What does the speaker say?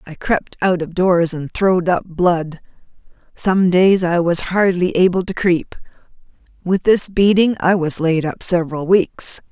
I crept out of doors and throwed up blood. Some days I was hardly able to creep. With this beating, I was laid up several weeks.